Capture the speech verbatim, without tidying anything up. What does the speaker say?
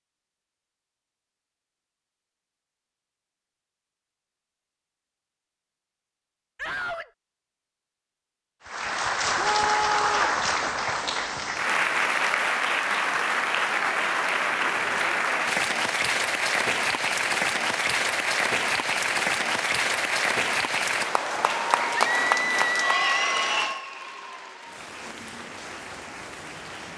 (no speech)